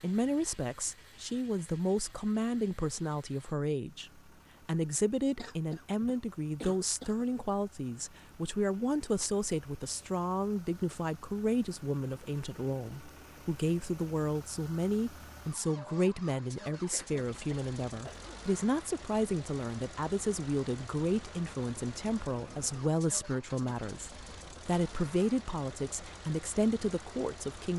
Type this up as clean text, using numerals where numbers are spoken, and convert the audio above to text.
In many respects, she was the most commanding personality of her age, and exhibited in an eminent degree those sterling qualities which we are wont to associate with the strong, dignified, courageous woman of ancient Rome, who gave to the world so many and so great men in every sphere of human endeavor. It is not surprising to learn that abbesses wielded great influence in temporal as well as spiritual matters, that it pervaded politics and extended to the courts of King